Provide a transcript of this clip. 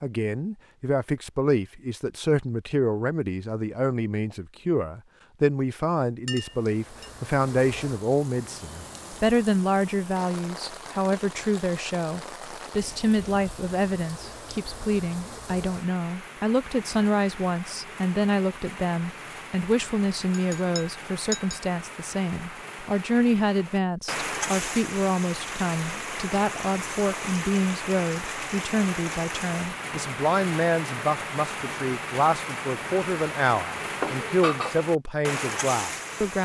Again, if our fixed belief is that certain material remedies are the only means of cure, then we find in this belief the foundation of all medicine. Better than larger values, however true their show. This timid life of evidence keeps pleading, I don't know. I looked at sunrise once, and then I looked at them, and wishfulness in me arose for circumstance the same. Our journey had advanced, our feet were almost come to that odd fork in being's road, eternity by turn. This blind man's buck musketry lasted for a quarter of an hour and killed several panes of glass.